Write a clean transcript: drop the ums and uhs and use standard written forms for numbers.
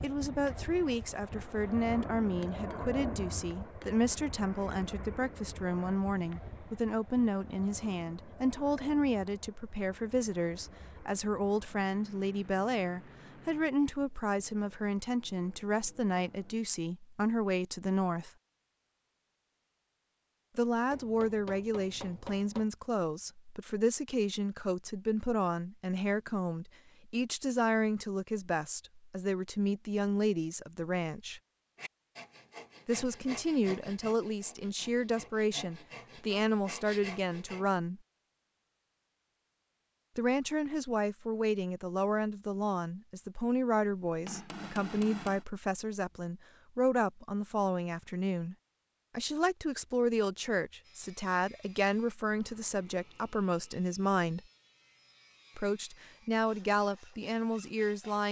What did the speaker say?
It was about 3 weeks after Ferdinand Armine had quitted Ducie that Mr. Temple entered the breakfast-room one morning with an open note in his hand, and told Henrietta to prepare for visitors, as her old friend, Lady Bellair, had written to apprise him of her intention to rest the night at Ducie, on her way to the north. The lads wore their regulation plainsmen's clothes, but for this occasion coats had been put on, and hair combed, each desiring to look his best, as they were to meet the young ladies of the ranch. This was continued until, at least in sheer desperation, the animal started again to run. The rancher and his wife were waiting at the lower end of the lawn as the Pony Rider Boys, accompanied by Professor Zepplin, rode up on the following afternoon. "I should like to explore the old church," said Tad, again referring to the subject uppermost in his mind. Approached now at a gallop, the animal's ears lying